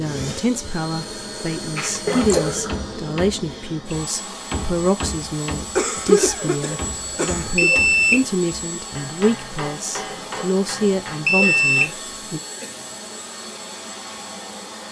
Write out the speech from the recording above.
They are intense power, faintness, giddiness, dilation of pupils, paroxysmal, dyspnea, rapid, intermittent and weak pulse, nausea and vomiting.